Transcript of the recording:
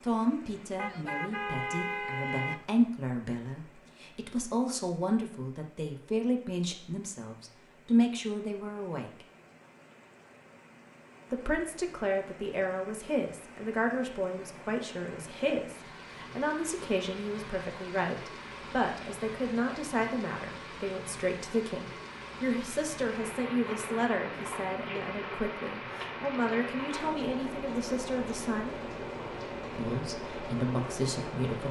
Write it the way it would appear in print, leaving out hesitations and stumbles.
Tom, Peter, Mary, Patty, Arabella and Clarabella. It was all so wonderful that they fairly pinched themselves to make sure they were awake. The prince declared that the arrow was his, and the gardener's boy was quite sure it was his, and on this occasion he was perfectly right. But as they could not decide the matter, they went straight to the king. "Your sister has sent you this letter," he said, and added quickly, "Oh, mother, can you tell me anything of the sister of the sun?" And the boxes of beautiful